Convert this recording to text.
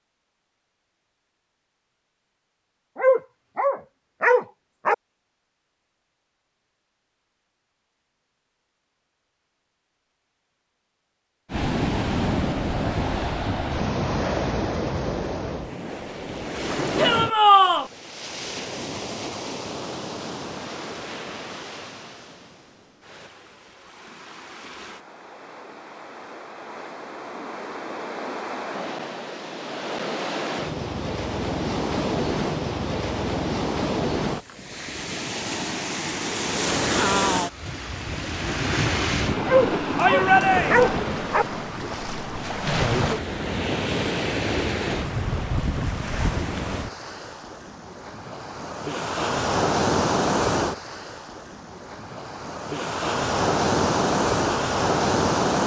(no speech)